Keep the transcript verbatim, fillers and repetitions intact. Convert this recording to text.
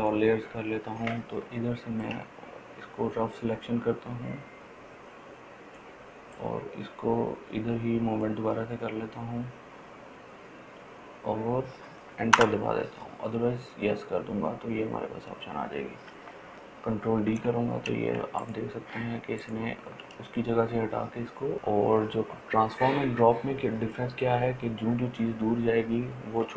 और लेयर्स कर लेता हूँ। तो इधर से मैं इसको रफ सिलेक्शन करता हूँ और इसको इधर ही मूवमेंट दोबारा से कर लेता हूँ और एंटर दबा देता हूँ। अदरवाइज़ यस कर दूँगा तो ये हमारे पास ऑप्शन आ जाएगी। कंट्रोल डी करूँगा तो ये आप देख सकते हैं कि इसने उसकी जगह से हटा के इसको, और जो ट्रांसफॉर्म एंड ड्रॉप में डिफरेंस क्या है कि जो जो चीज़ दूर जाएगी वो